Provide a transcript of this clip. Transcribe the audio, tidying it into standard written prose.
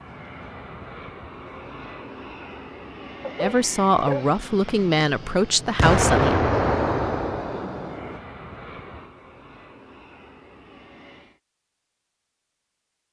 Ever saw a rough-looking man approach the house on the